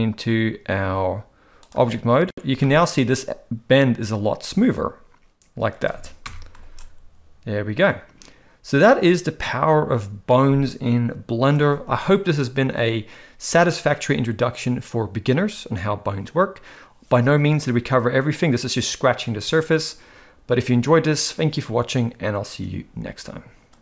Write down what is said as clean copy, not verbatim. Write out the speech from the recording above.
into our object mode, you can now see this bend is a lot smoother, like that. There we go. So that is the power of bones in Blender. I hope this has been a satisfactory introduction for beginners on how bones work. By no means did we cover everything. This is just scratching the surface. But if you enjoyed this, thank you for watching, and I'll see you next time.